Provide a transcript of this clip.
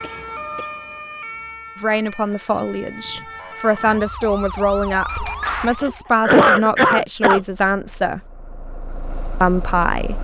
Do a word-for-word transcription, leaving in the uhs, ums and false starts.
Rain upon the foliage, for a thunderstorm was rolling up. Missus Sparsit did not catch Louise's answer. Plum pie.